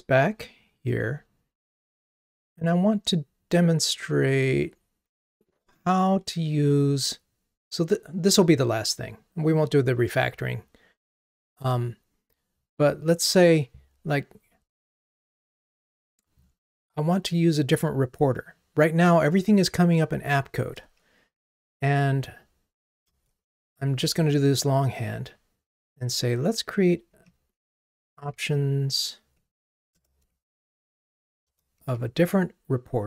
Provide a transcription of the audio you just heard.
back here, and I want to demonstrate how to use, so this will be the last thing. We won't do the refactoring. But let's say, like, I want to use a different reporter. Right now, everything is coming up in app code. And I'm just going to do this longhand and say, let's create options of a different reporter.